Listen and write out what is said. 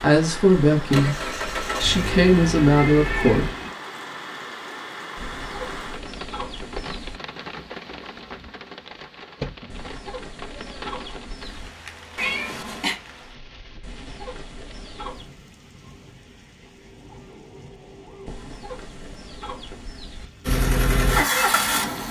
As for Becky, she came as a matter of course.